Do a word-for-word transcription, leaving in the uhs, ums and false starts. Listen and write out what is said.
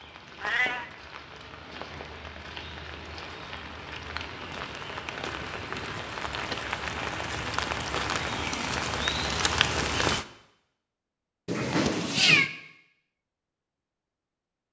(no speech)